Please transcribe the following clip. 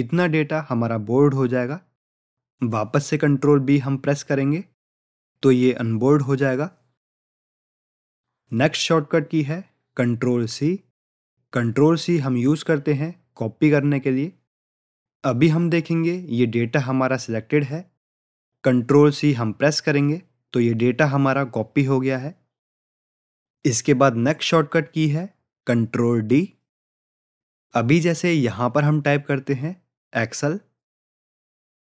इतना डेटा हमारा बोर्ड हो जाएगा। वापस से कंट्रोल बी हम प्रेस करेंगे तो ये अनबोर्ड हो जाएगा। नेक्स्ट शॉर्टकट की है कंट्रोल सी। कंट्रोल सी हम यूज़ करते हैं कॉपी करने के लिए। अभी हम देखेंगे ये डेटा हमारा सिलेक्टेड है। कंट्रोल सी हम प्रेस करेंगे तो ये डेटा हमारा कॉपी हो गया है। इसके बाद नेक्स्ट शॉर्टकट की है कंट्रोल डी। अभी जैसे यहाँ पर हम टाइप करते हैं एक्सेल,